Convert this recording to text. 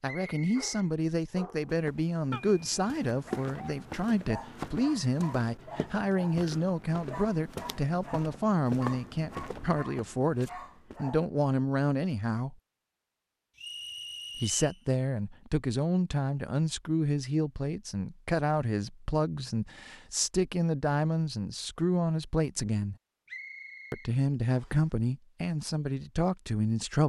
I reckon he's somebody they think they better be on the good side of, for they've tried to please him by hiring his no-account brother to help on the farm when they can't hardly afford it and don't want him around anyhow. He sat there and took his own time to unscrew his heel plates and cut out his plugs and stick in the diamonds and screw on his plates again. But to him to have company and somebody to talk to in his trouble.